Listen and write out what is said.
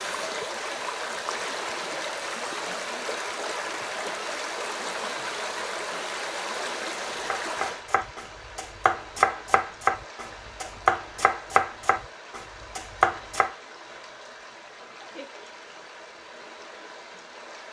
(no speech)